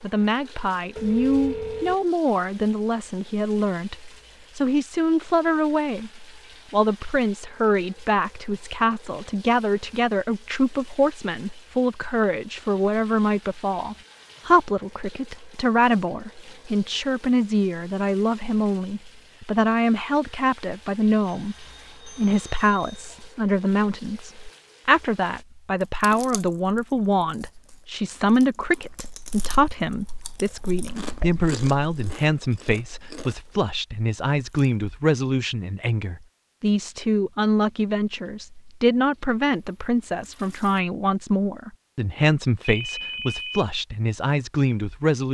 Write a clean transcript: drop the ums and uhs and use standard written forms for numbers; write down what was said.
But the magpie knew no more than the lesson he had learnt, so he soon fluttered away, while the prince hurried back to his castle to gather together a troop of horsemen, full of courage for whatever might befall. Hop, little cricket, to Ratibor, and chirp in his ear that I love him only, but that I am held captive by the gnome in his palace under the mountains. After that, by the power of the wonderful wand, she summoned a cricket and taught him this greeting. The emperor's mild and handsome face was flushed, and his eyes gleamed with resolution and anger. These two unlucky ventures did not prevent the princess from trying once more. The handsome face was flushed, and his eyes gleamed with resolution.